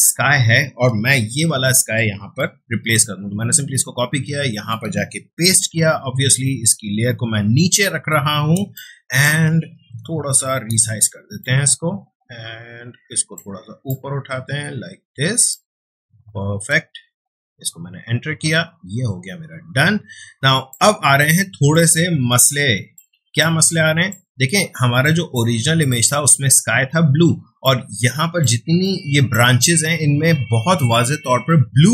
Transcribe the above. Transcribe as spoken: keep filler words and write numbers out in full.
Sky है और मैं ये वाला स्काई यहाँ पर रिप्लेस कर दूँ। तो मैंने सिंपली इसको कॉपी किया, यहाँ पर जाके पेस्ट किया। ऑब्वियसली इसकी लेयर को मैं नीचे रख रहा हूँ एंड थोड़ा सा रिसाइज कर देते हैं इसको एंड इसको थोड़ा सा ऊपर उठाते हैं लाइक दिस। परफेक्ट, इसको मैंने एंटर किया, ये हो गया मेरा डन। नाउ अब आ रहे हैं थोड़े से मसले। क्या मसले आ रहे हैं? देखें, हमारा जो ओरिजिनल इमेज था उसमें स्काई था ब्लू और यहाँ पर जितनी ये ब्रांचेस हैं इनमें बहुत वाज़ेह तौर पर ब्लू